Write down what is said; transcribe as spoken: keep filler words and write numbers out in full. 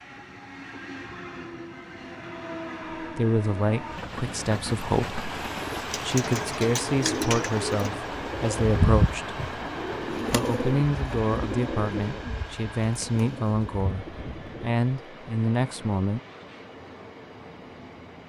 They were the light, quick steps of hope. She could scarcely support herself as they approached. But opening the door of the apartment, she advanced to meet Valancourt, and, in the next moment,